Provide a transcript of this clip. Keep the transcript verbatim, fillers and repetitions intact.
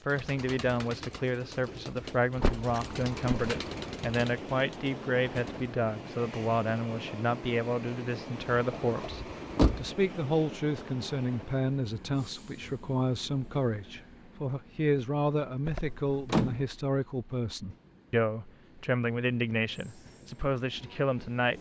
First thing to be done was to clear the surface of the fragments of rock that encumbered it, and then a quite deep grave had to be dug, so that the wild animals should not be able to disinter the corpse. To speak the whole truth concerning Pan is a task which requires some courage, for he is rather a mythical than a historical person. Joe, trembling with indignation. Suppose they should kill him tonight,